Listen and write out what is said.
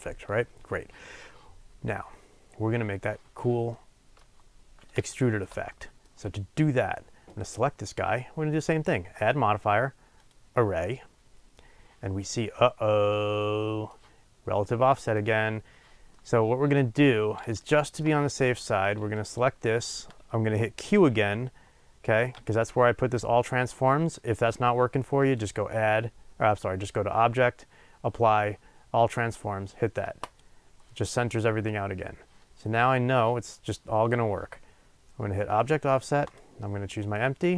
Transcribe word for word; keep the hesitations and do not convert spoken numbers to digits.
Perfect, right? Great. Now, we're gonna make that cool extruded effect. So to do that, I'm gonna select this guy. We're gonna do the same thing. Add modifier, array, and we see, uh-oh, relative offset again. So what we're gonna do is, just to be on the safe side, we're gonna select this. I'm gonna hit Q again, okay? Because that's where I put this all transforms. If that's not working for you, just go add, or I'm sorry, just go to object, apply, all transforms, hit that. It just centers everything out again. So now I know it's just all gonna work. I'm gonna hit object offset. I'm gonna choose my empty.